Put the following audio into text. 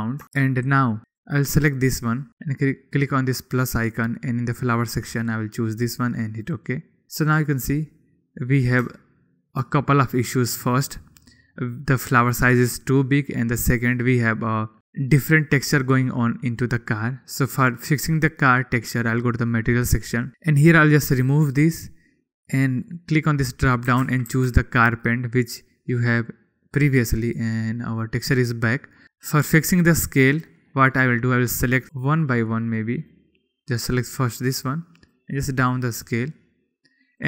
And now I'll select this one and click on this plus icon, and in the flower section I will choose this one and hit OK. So now you can see we have a couple of issues. First, the flower size is too big, and the second, we have a different texture going on into the car. So for fixing the car texture, I'll go to the material section, and here I'll just remove this and click on this drop down and choose the car paint which you have previously, and our texture is back. For fixing the scale, what I will do, I will select one by one, maybe just select first this one and just down the scale.